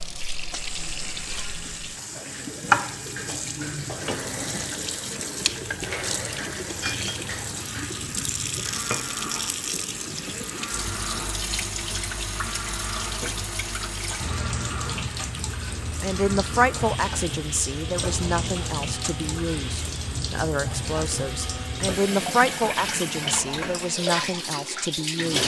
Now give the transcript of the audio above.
And in the frightful exigency, there was nothing else to be used. Other explosives. And in the frightful exigency, there was nothing else to be used.